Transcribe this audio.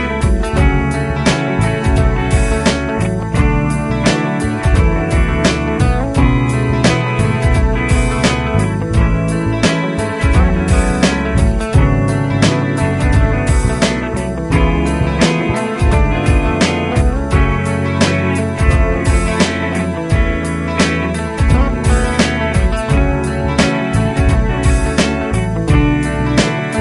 (no speech)